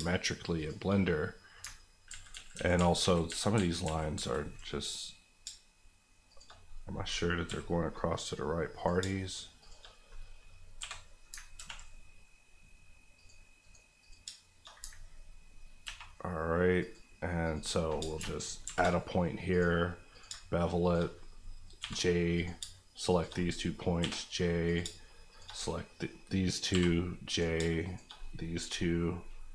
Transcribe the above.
metrically in Blender. And also some of these lines are just, I'm not sure that they're going across to the right parties. All right, and so we'll just add a point here, bevel it, J, select these 2 points, J, select these two, J, these two,